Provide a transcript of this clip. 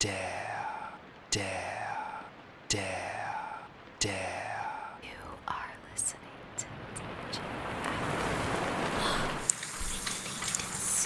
You are listening to DJ After.